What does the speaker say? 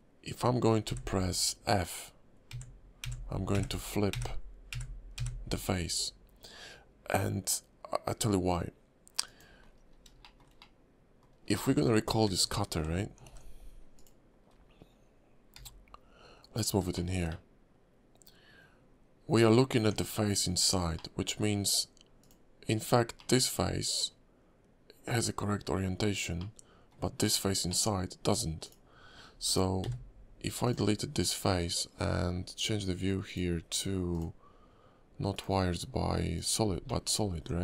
if I'm going to press F, I'm going to flip the face. And I'll tell you why. If we're going to recall this cutter, right? Let's move it in here. We are looking at the face inside, which means, in fact, this face has a correct orientation, but this face inside doesn't. So if I deleted this face and change the view here to not wires by solid, but solid, right?